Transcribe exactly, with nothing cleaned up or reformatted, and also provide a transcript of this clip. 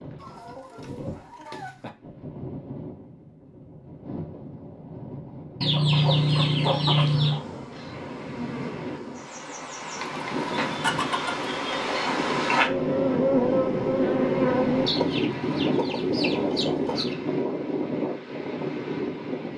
(no speech)